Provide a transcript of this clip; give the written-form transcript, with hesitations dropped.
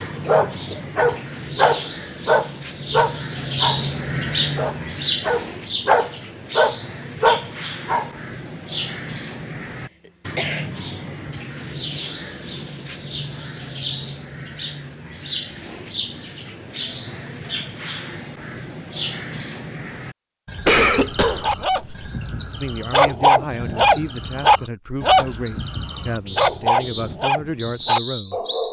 The Army of the Ohio to achieve the task that had proved so great. Cabin, standing about 400 yards from the road.